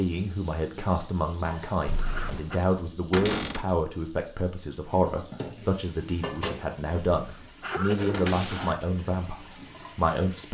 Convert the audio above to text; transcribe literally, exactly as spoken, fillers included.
being whom I had cast among mankind, and endowed with the will and power to effect purposes of horror, such as the deed which he had now done, merely in the light of my own vampire, my own spirit.